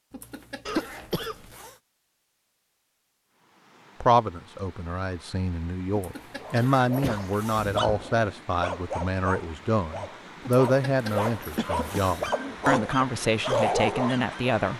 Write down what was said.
Providence opener I had seen in New York, and my men were not at all satisfied with the manner it was done, though they had no interest in the job. The conversation had taken in at the other.